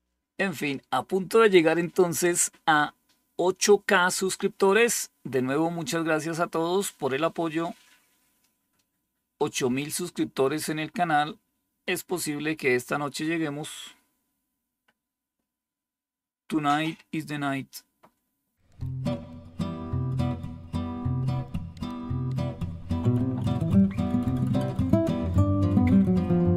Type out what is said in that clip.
En fin, a punto de llegar entonces a 8K suscriptores. De nuevo, muchas gracias a todos por el apoyo. 8.000 suscriptores en el canal. Es posible que esta noche lleguemos. Tonight is the night.